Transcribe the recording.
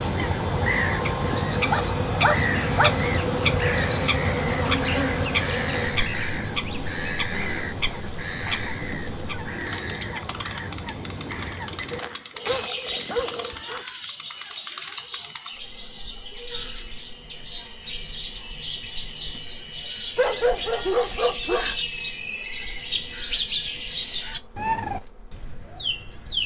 (no speech)